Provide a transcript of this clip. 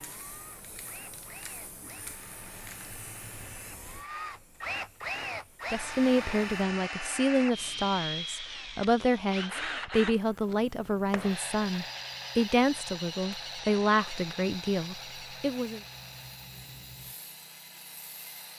Destiny appeared to them like a ceiling of stars. Above their heads, they beheld the light of a rising sun. They danced a little, they laughed a great deal. It was